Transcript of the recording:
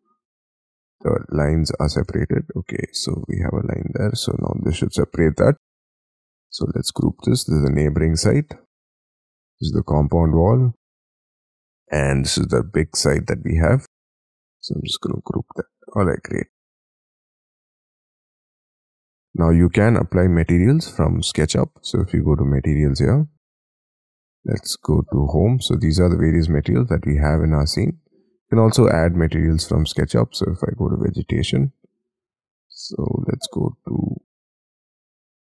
The lines are separated. Okay, so we have a line there. So now this should separate that. So let's group this. This is the neighboring site. This is the compound wall. And this is the big site that we have. So I'm just going to group that. Alright, great. Now you can apply materials from SketchUp. So if you go to materials here, let's go to home. So these are the various materials that we have in our scene. You can also add materials from SketchUp. So if I go to vegetation, so let's go to